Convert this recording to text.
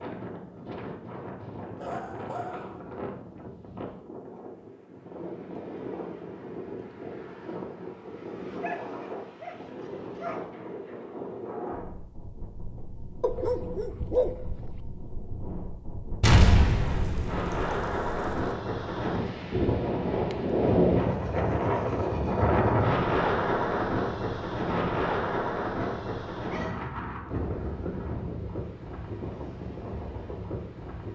(no speech)